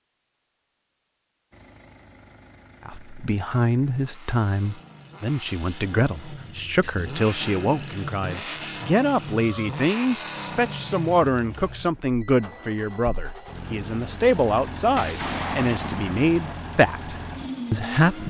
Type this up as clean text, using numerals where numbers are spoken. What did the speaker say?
Behind his time. Then she went to Gretel, shook her till she awoke, and cried, "Get up, lazy thing! Fetch some water and cook something good for your brother. He is in the stable outside, and is to be made fat."